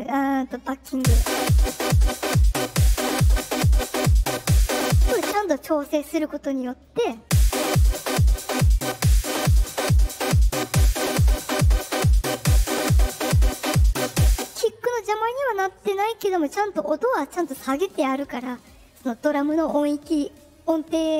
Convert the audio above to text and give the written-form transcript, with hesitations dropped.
パッキング。これちゃんと調整することによって邪魔にはなってないけども、ちゃんと音はちゃんと下げてあるから、そのドラムの音程